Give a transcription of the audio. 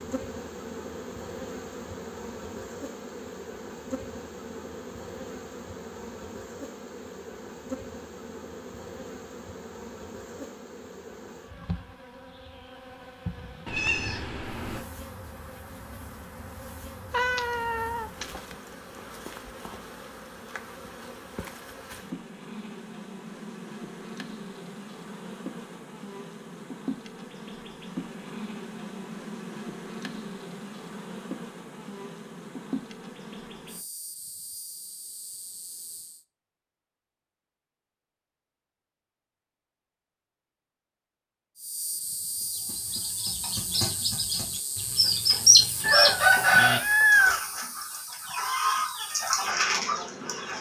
(no speech)